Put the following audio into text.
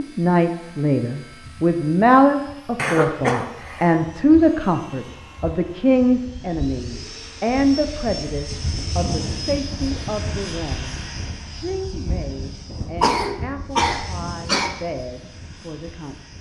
nights later, with malice aforethought, and to the comfort of the king's enemies, and the prejudice of the safety of the realm, she made an apple pie bed for the country.